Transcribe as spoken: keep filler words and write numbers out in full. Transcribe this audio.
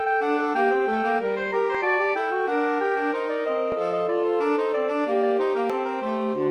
(no speech)